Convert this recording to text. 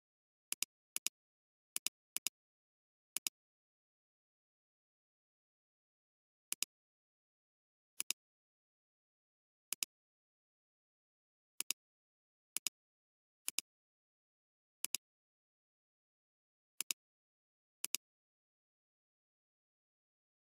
(no speech)